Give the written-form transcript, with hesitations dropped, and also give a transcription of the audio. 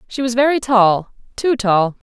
She was very tall, too tall.